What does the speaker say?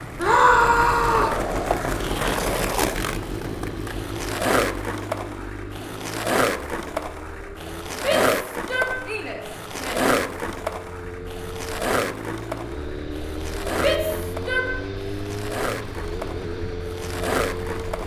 (no speech)